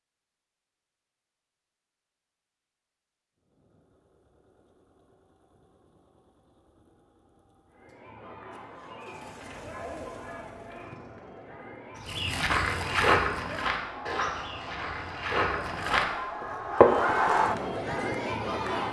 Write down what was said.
(no speech)